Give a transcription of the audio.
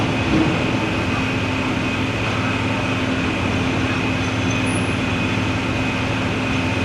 (no speech)